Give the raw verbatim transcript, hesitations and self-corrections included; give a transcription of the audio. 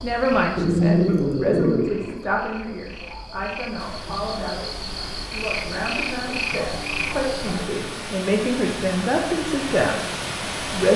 Never mind, she said, resolutely stopping here. I shall know all about it. She walked round and round the stairs, quite simply, and making her stand up and sit down.